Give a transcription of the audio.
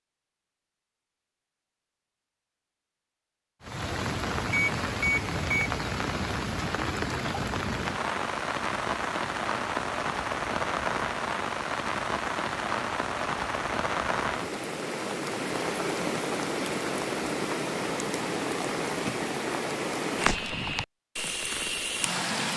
(no speech)